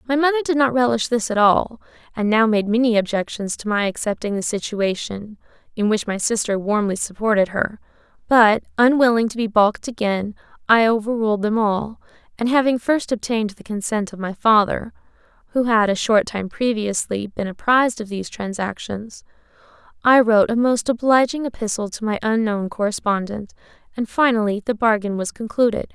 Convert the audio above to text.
My mother did not relish this at all, and now made many objections to my accepting the situation, in which my sister warmly supported her. But, unwilling to be balked again, I overruled them all, and having first obtained the consent of my father, who had a short time previously been apprised of these transactions, I wrote a most obliging epistle to my unknown correspondent, and finally the bargain was concluded.